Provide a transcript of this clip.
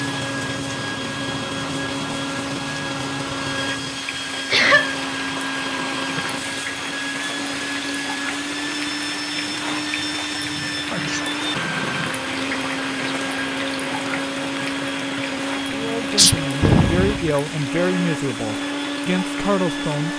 Very ill and very miserable. Against Cardlestone,